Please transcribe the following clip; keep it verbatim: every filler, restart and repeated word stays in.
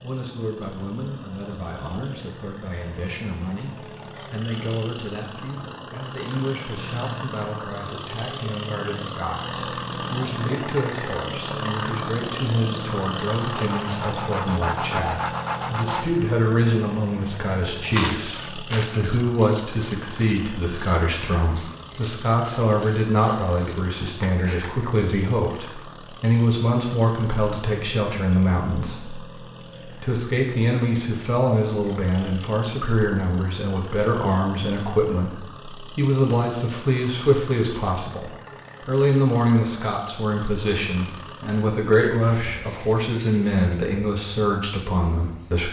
One is lured by women, another by honors, a third by ambition or money, and they go over to that table. As the English with shouts and battle cries attack the unguarded Scots, Bruce leaped to his horse, and with his great two-handed sword drove the English before him like chaff. A dispute had arisen among the Scottish chiefs as to who was to succeed to the Scottish throne. The Scots, however, did not rally to Bruce's standard as quickly as he hoped, and he was once more compelled to take shelter in the mountains. To escape the enemies who fell on his little band in far superior numbers and with better arms and equipment, he was obliged to flee as swiftly as possible. Early in the morning the Scots were in position, and with a great rush of horses and men the English surged upon them. The